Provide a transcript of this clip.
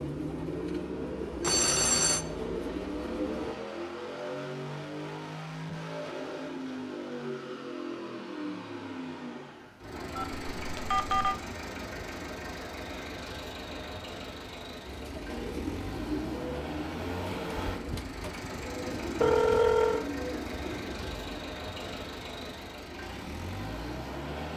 (no speech)